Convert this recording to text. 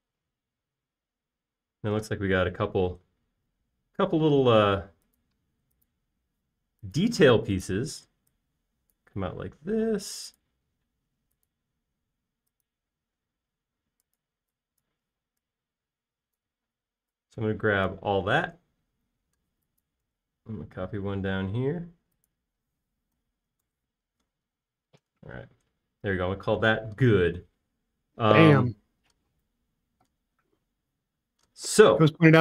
It looks like we got a couple little detail pieces. Come out like this. So I'm going to grab all that. I'm going to copy one down here. All right, there you go. We call that good. Bam. So,